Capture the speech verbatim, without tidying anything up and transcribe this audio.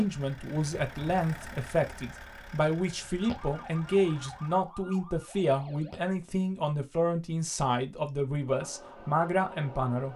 arrangement was at length effected, by which Filippo engaged not to interfere with anything on the Florentine side of the rivers Magra and Panaro.